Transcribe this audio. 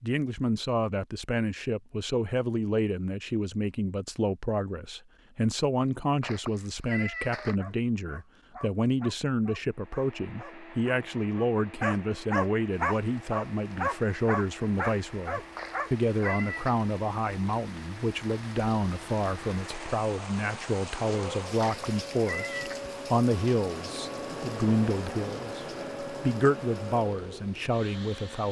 The Englishman saw that the Spanish ship was so heavily laden that she was making but slow progress, and so unconscious was the Spanish captain of danger that when he discerned a ship approaching, he actually lowered canvas and awaited what he thought might be fresh orders from the viceroy. Together on the crown of a high mountain, which looked down afar from its proud natural towers of rock and forest, on the hills, the dwindled hills, begirt with bowers and shouting with 1,000